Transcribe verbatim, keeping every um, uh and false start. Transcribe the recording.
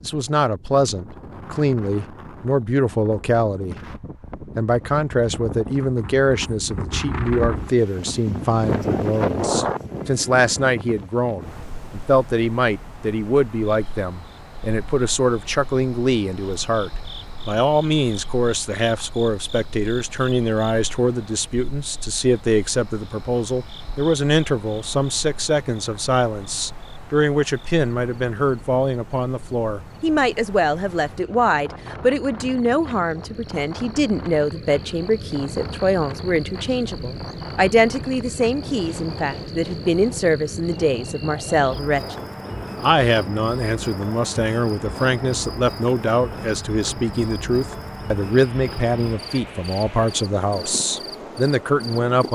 This was not a pleasant, cleanly, nor beautiful locality, and by contrast with it, even the garishness of the cheap New York theater seemed fine and glorious. Since last night he had grown, and felt that he might, that he would be like them, and it put a sort of chuckling glee into his heart. By all means, chorused the half-score of spectators, turning their eyes toward the disputants to see if they accepted the proposal. There was an interval, some six seconds of silence, during which a pin might have been heard falling upon the floor. He might as well have left it wide, but it would do no harm to pretend he didn't know the bedchamber keys at Troyon's were interchangeable. Identically the same keys, in fact, that had been in service in the days of Marcel the Wretched. I have none, answered the mustanger with a frankness that left no doubt as to his speaking the truth, by the rhythmic patting of feet from all parts of the house. Then the curtain went up